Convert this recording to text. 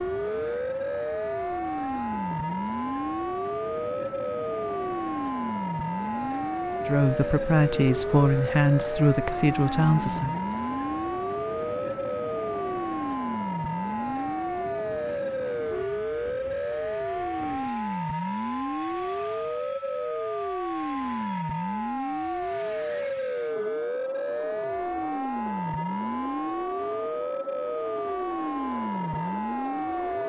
Drove the proprieties 4 in hand through the cathedral towns as well.